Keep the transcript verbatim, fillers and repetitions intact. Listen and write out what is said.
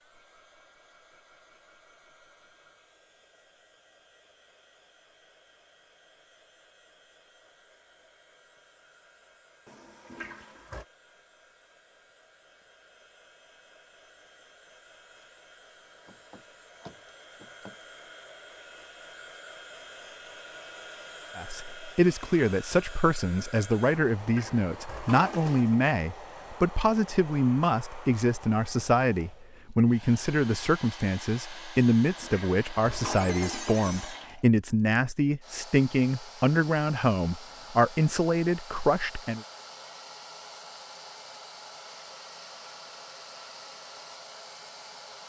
It is clear that such persons as the writer of these notes not only may, but positively must exist in our society, when we consider the circumstances in the midst of which our society is formed. In its nasty, stinking, underground home, are insulated, crushed, and